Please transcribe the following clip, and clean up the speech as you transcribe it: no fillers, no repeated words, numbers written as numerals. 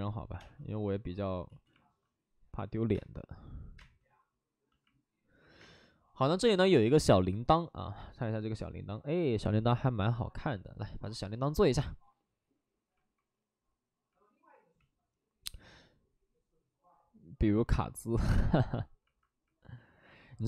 人好吧，因为我也比较怕丢脸的。好，那这里呢有一个小铃铛啊，看一下这个小铃铛，哎，小铃铛还蛮好看的，来把这小铃铛做一下。比如卡兹，哈哈。